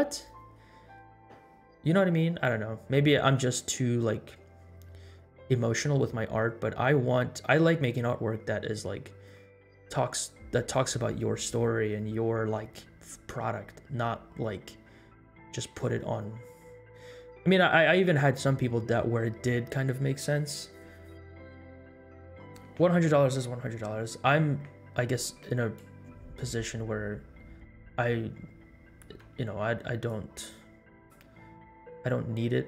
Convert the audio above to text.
What? You know what I mean? I don't know. Maybe I'm just too like emotional with my art, but I like making artwork that is like talks about your story and your like product, not like just put it on. I mean, I even had some people that where it did kind of make sense. $100 is $100. I'm, I guess, in a position where I don't need it.